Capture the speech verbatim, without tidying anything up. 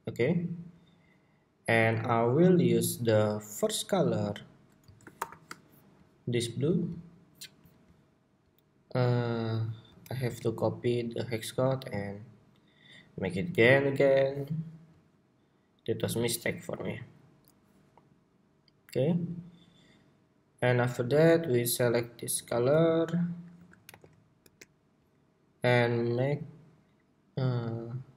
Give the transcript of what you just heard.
Okay, and I will use the first color, this blue. uh, I have to copy the hex code and make it again again. That was a mistake for me. Okay, and after that we select this color and make uh,